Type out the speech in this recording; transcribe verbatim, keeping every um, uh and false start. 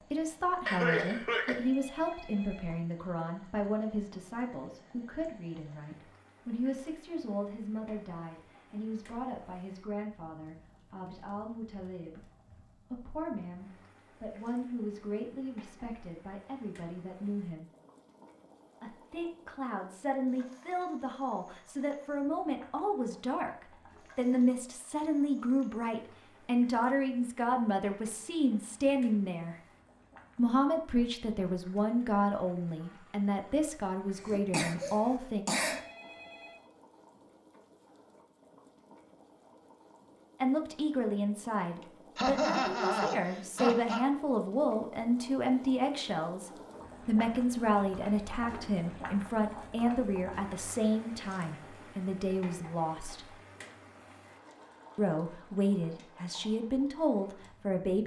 It is thought, however, that he was helped in preparing the Quran by one of his disciples who could read and write. When he was six years old, his mother died, and he was brought up by his grandfather, Abd al-Muttalib, a poor man, but one who was greatly respected by everybody that knew him. A thick cloud suddenly filled the hall, so that for a moment all was dark. Then the mist suddenly grew bright, and Dottering's godmother was seen standing there. Muhammad preached that there was one God only, and that this God was greater than all things. And looked eagerly inside, but nothing was there save a handful of wool and two empty eggshells. The Meccans rallied and attacked him in front and the rear at the same time, and the day was lost. Ro waited, as she had been told, for a baby